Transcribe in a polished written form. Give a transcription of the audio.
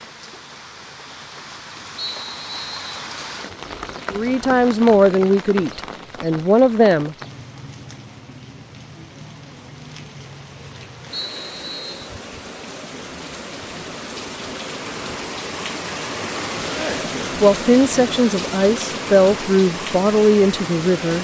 3 times more than we could eat, and one of them while thin sections of ice fell through bodily into the river,